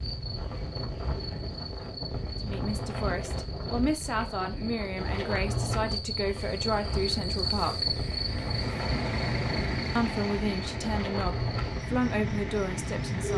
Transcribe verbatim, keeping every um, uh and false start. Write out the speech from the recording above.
To meet Mister Forrest. While Miss Southard, Miriam and Grace decided to go for a drive through Central Park. And from within she turned a knob, flung open the door and stepped inside.